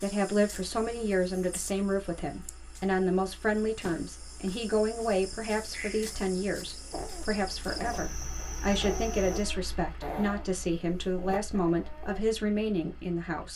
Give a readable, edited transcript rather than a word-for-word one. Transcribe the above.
that have lived for so many years under the same roof with him, and on the most friendly terms, and he going away perhaps for these 10 years, perhaps forever. I should think it a disrespect not to see him to the last moment of his remaining in the house.